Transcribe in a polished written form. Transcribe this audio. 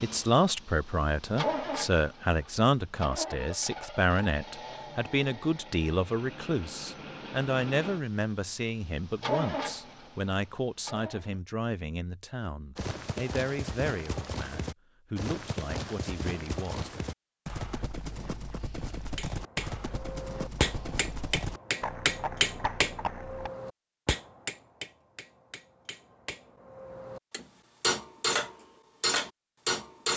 Its last proprietor, Sir Alexander Carstairs, 6th Baronet, had been a good deal of a recluse, and I never remember seeing him but once, when I caught sight of him driving in the town, a very, very old man, who looked like what he really was.